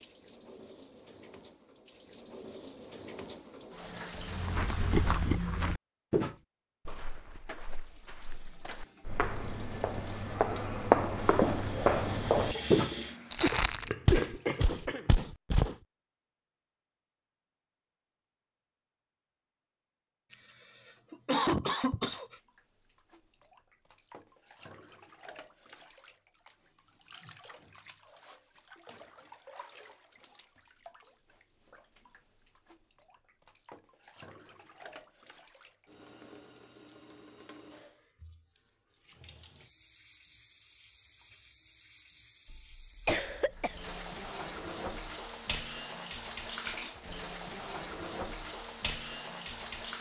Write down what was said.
(no speech)